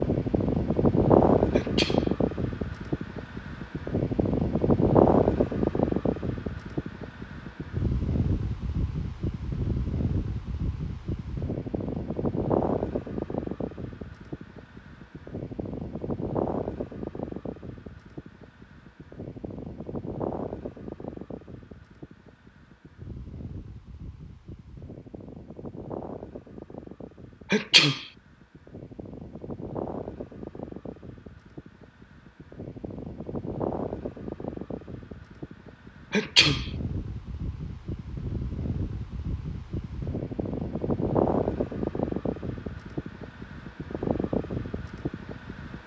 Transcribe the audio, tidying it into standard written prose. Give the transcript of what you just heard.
(no speech)